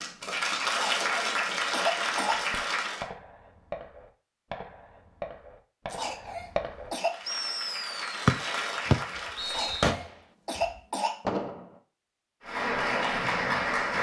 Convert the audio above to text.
(no speech)